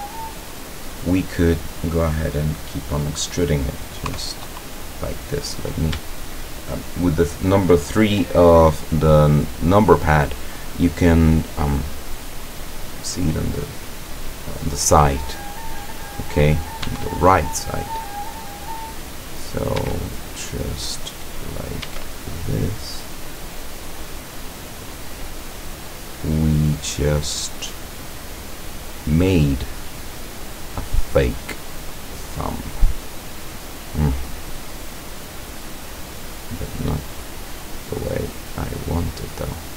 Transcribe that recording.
we could go ahead and keep on extruding it just like this. Let me with the number 3 of the number pad, you can see it on the side, okay, on the right side. So just like this, we just made a fake thumb. But not the way I wanted though.